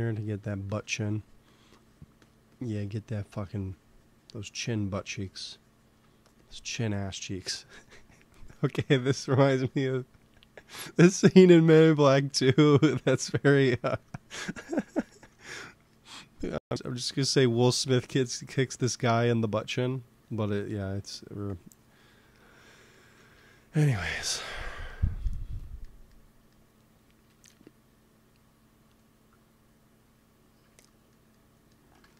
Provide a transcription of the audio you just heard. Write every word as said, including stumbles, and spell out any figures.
to get that butt chin. Yeah, get that fucking, those chin butt cheeks. Those chin ass cheeks. Okay, this reminds me of this scene in Men in Black two. That's very, uh, I'm just going to say Will Smith kicks, kicks this guy in the butt chin. But it, yeah, it's, uh, anyways.